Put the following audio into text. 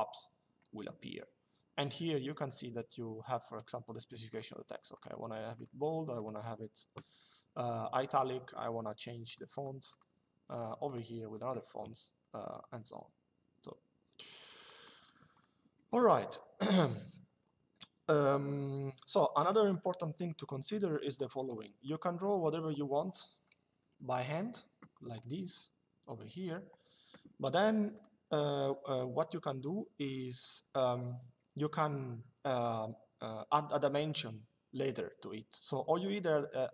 pop-ups will appear. And here you can see that you have, for example, the specification of the text. Okay, I want to have it bold, I want to have it italic, I want to change the font over here with other fonts, and so on. So, all right. So another important thing to consider is the following. You can draw whatever you want by hand, like this over here, but then what you can do is you can add a dimension later to it. So or you either